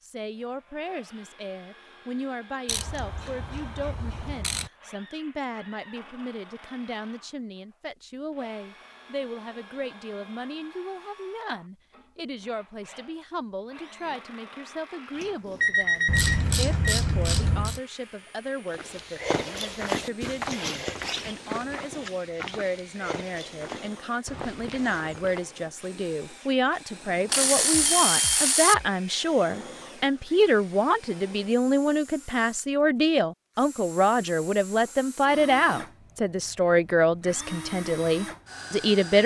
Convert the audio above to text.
Say your prayers, Miss Eyre, when you are by yourself, for if you don't repent, something bad might be permitted to come down the chimney and fetch you away. They will have a great deal of money, and you will have none. It is your place to be humble and to try to make yourself agreeable to them. If, therefore, the authorship of other works of fiction has been attributed to me, and honor is awarded where it is not merited, and consequently denied where it is justly due, we ought to pray for what we want, of that I'm sure. And Peter wanted to be the only one who could pass the ordeal. Uncle Roger would have let them fight it out, said the Story Girl discontentedly. To eat a bitter